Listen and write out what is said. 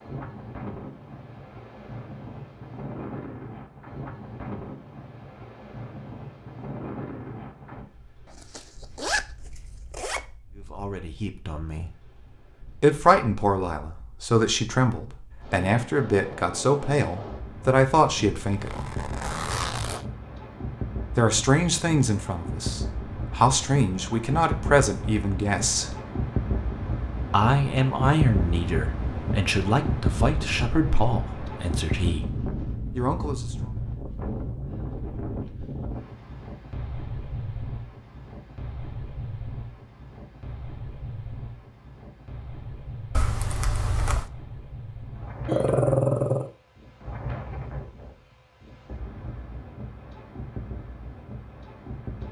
You've already heaped on me. It frightened poor Lila, so that she trembled, and after a bit got so pale that I thought she had fainted. There are strange things in front of us. How strange, we cannot at present even guess. I am Iron Kneader, and should like to fight Shepherd Paul, answered he. Your uncle is a strong...